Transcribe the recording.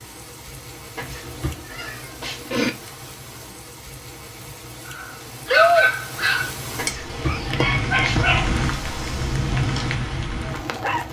(no speech)